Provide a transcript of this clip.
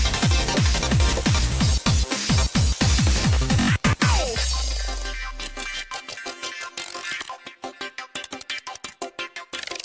(no speech)